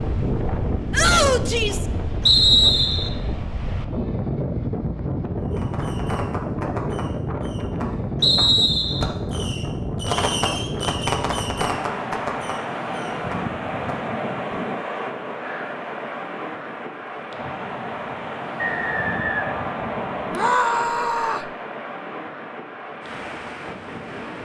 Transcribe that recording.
Oh, jeez!